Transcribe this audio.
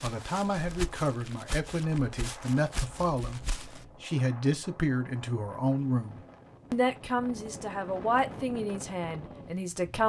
By the time I had recovered my equanimity enough to follow, she had disappeared into her own room. That comes is to have a white thing in his hand, and he's to come